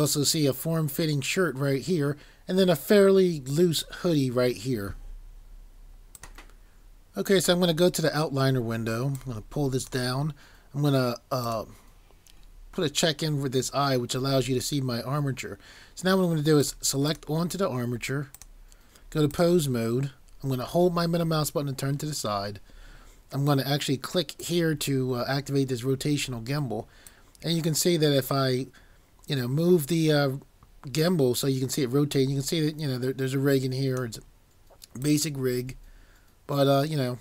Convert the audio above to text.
Also see a form-fitting shirt right here, and then a fairly loose hoodie right here. Okay, so I'm going to go to the outliner window. I'm going to pull this down. I'm going to put a check in with this eye, which allows you to see my armature. So now what I'm going to do is select onto the armature, go to pose mode. I'm going to hold my middle mouse button and turn to the side. I'm going to actually click here to activate this rotational gimbal. And you can see that if I, move the gimbal so you can see it rotate, you can see that, there's a rig in here. It's a basic rig. But,